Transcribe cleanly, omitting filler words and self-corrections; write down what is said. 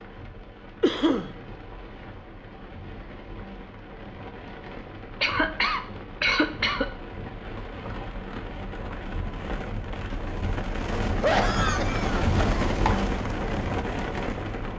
(no speech)